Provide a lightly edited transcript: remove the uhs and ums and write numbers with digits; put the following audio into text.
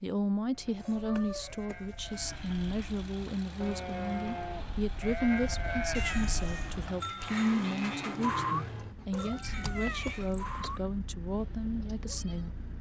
The Almighty had not only stored riches immeasurable in the hills behind him, he had driven this passage himself to help puny men to reach them, and yet the wretched road was going toward them like a snail.